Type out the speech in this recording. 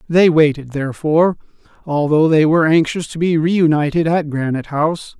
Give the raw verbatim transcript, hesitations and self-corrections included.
They waited, therefore, although they were anxious to be reunited at Granite House,